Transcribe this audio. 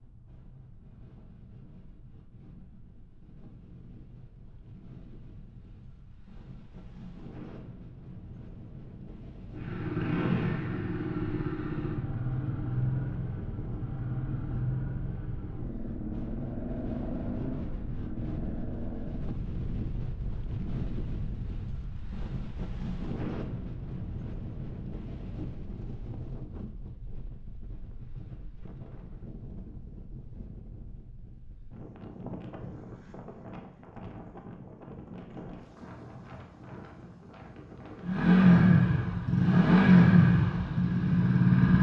(no speech)